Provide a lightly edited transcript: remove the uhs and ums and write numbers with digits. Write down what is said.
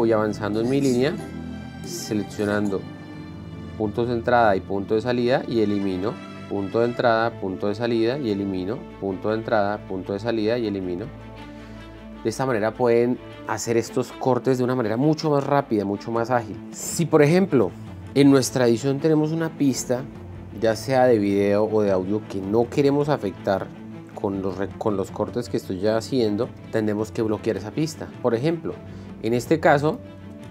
Voy avanzando en mi línea, seleccionando puntos de entrada y punto de salida y elimino punto de entrada, punto de salida y elimino punto de entrada, punto de salida y elimino. De esta manera pueden hacer estos cortes de una manera mucho más rápida, mucho más ágil. Si por ejemplo en nuestra edición tenemos una pista, ya sea de video o de audio, que no queremos afectar con los cortes que estoy ya haciendo, tenemos que bloquear esa pista. Por ejemplo, en este caso